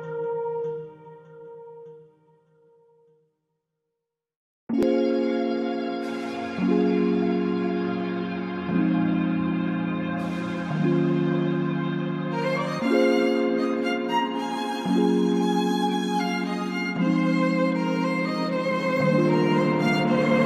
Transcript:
(no speech)